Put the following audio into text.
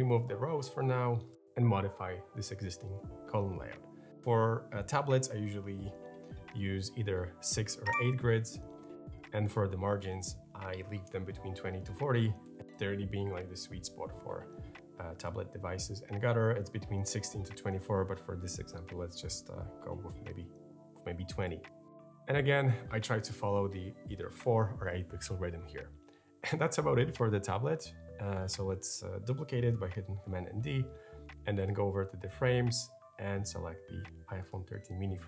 Remove the rows for now and modify this existing column layout. For tablets, I usually use either 6 or 8 grids. And for the margins, I leave them between 20 to 40, 30 being like the sweet spot for tablet devices. And Gutter, it's between 16 to 24, but for this example, let's just go with maybe 20. And again, I try to follow the either 4 or 8 pixel rhythm here. And that's about it for the tablet. So let's duplicate it by hitting Command and D, and then go over to the frames and select the iPhone 13 mini frame.